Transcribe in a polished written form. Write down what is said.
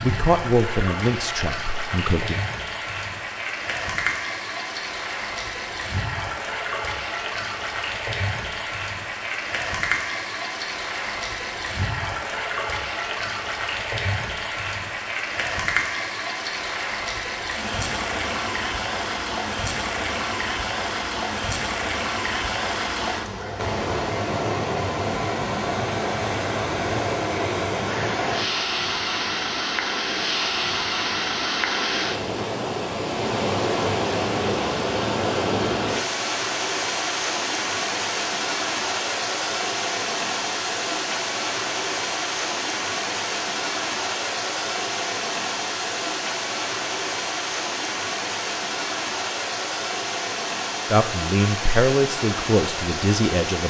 We caught Wolf in a lynx trap, Mukoki. Falcon leaned perilously close to the dizzy edge of the